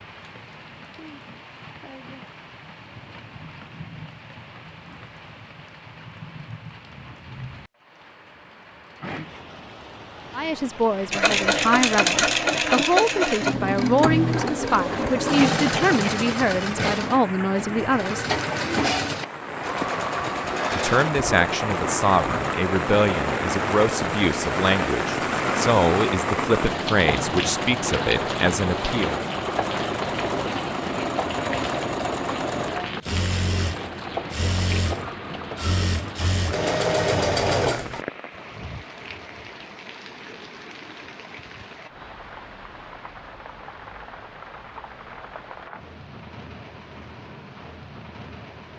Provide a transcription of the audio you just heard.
Öyle. Riotous boys were holding high revel, the whole completed by a roaring Christmas fire, which seemed determined to be heard in spite of all the noise of the others. To term this action of a sovereign a rebellion is a gross abuse of language. So is the flippant phrase which speaks of it as an appeal.